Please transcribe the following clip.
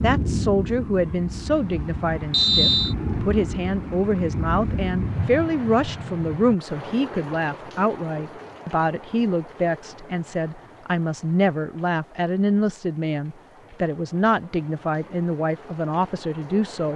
That soldier, who had been so dignified and stiff, put his hand over his mouth and fairly rushed from the room so he could laugh outright. About it he looked vexed and said, I must never laugh at an enlisted man, that it was not dignified in the wife of an officer to do so.